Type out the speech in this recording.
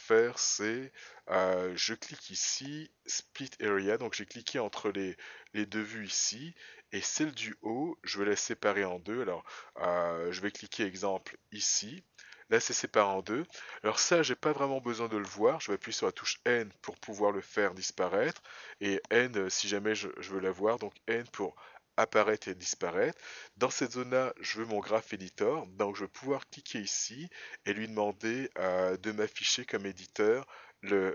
faire, c'est je clique ici, Split Area, donc j'ai cliqué entre les deux vues ici, et celle du haut, je vais la séparer en deux. Alors, je vais cliquer exemple ici. Là, c'est séparé en deux. Alors ça, j'ai pas vraiment besoin de le voir. Je vais appuyer sur la touche N pour pouvoir le faire disparaître. Et N si jamais je veux la voir. Donc N pour apparaître et disparaître. Dans cette zone-là, je veux mon Graph Editor. Donc je vais pouvoir cliquer ici et lui demander de m'afficher comme éditeur le